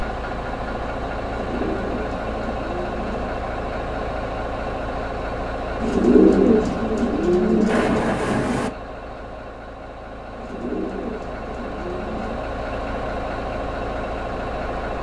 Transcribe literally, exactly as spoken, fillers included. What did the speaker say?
(no speech)